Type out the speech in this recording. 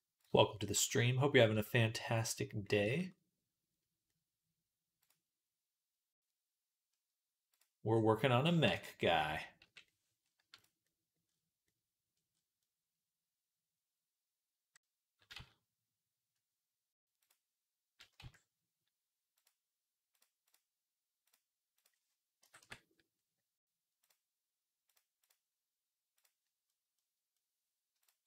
Welcome to the stream. Hope you're having a fantastic day. We're working on a mech guy.